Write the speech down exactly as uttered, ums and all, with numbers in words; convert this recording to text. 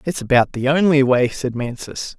It's about the only way, said Mansus.